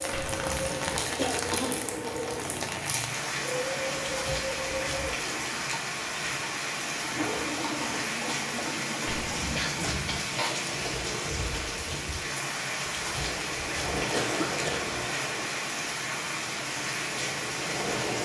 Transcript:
(no speech)